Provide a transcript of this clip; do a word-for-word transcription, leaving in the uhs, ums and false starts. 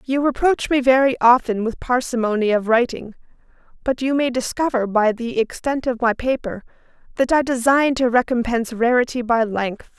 You reproach me very often with parsimony of writing, but you may discover by the extent of my paper that I design to recompense rarity by length.